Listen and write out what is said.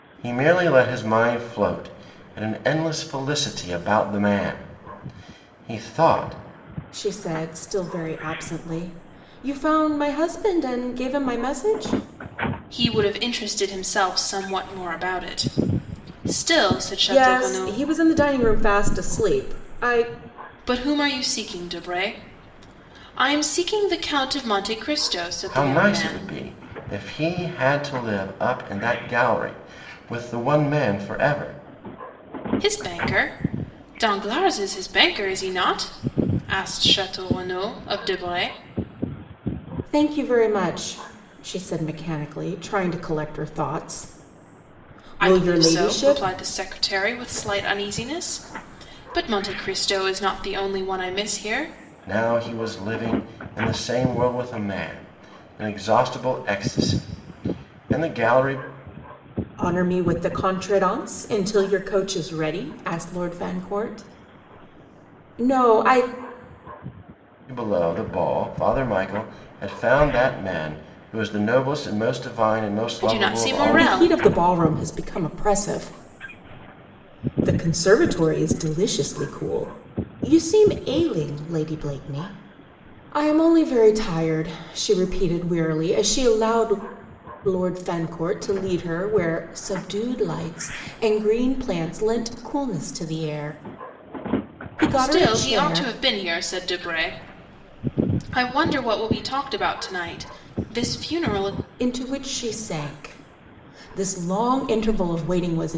He merely let his mind float in an endless felicity about the man. He thought, she said, still very absently, "You found my husband and gave him my message?" He would have interested himself somewhat more about it. "Still," said Château Renaud. Yes, he was in the dining room fast asleep. But whom are you seeking, Debray? "I am seeking the Count of Monte Cristo," said the young man. How nice it would be if he had to live up in that gallery with the one man forever. "His banker? Danglars is his banker, is he not?" asked Château Renaud of Debray. "Thank you very much," she said mechanically, trying to collect her thoughts. "I believe so," replied the secretary with slight uneasiness. "But Monte Cristo is not the only one I miss here." Now he was living in the same world with a man, inexhaustible ecstasy. And the gallery... "Honor me with the contredanse until your coach is ready?" asked Lord Fancourt. "No, Below the ball, Father Michael had found that man who was the noblest and most divine and most lovable of all. The heat of the ballroom has become oppressive. The conservatory is deliciously cool. You seem ailing, Lady Blakeney." "I am only very tired," she repeated wearily, as she allowed Lord Fancourt to lead her where subdued lights and green plants lent coolness to the air. He got her a chair. "Still, he ought to have been here," said Debray. "I wonder what will be talked about tonight. This funeral..." Into which she sank. This long interval of waiting was